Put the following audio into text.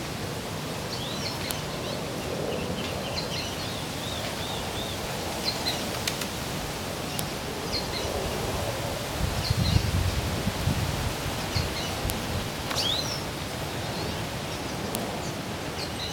(no speech)